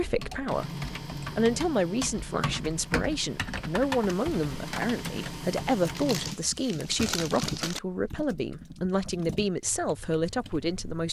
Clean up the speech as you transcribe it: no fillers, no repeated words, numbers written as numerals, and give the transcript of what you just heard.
terrific power, and until my recent flash of inspiration, no one among them, apparently, had ever thought of the scheme of shooting a rocket into a repeller beam, and letting the beam itself hurl it upward into the most